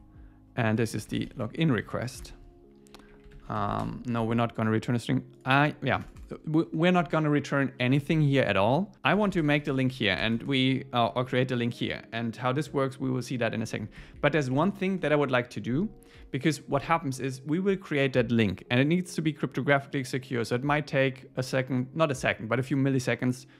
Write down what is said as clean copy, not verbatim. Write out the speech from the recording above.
And this is the login request. No, we're not going to return a string. We're not going to return anything here at all. I want to make the link here and or create the link here. And how this works, we will see that in a second. But there's one thing that I would like to do, because what happens is we will create that link and it needs to be cryptographically secure. So it might take a second, not a second, but a few milliseconds